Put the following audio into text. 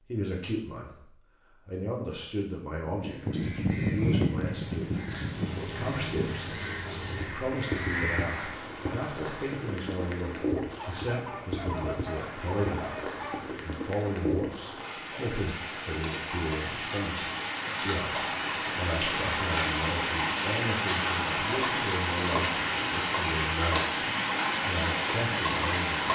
He was a cute man, and he understood that my object was to keep him using my escapades Carstairs. He promised to be there, and after thinking this all over, he sent Mr. Wood to Holiday and followed the works, hoping that he would feel honest. Yeah, and I started on the anything from the work of my life is to be now, and I accepted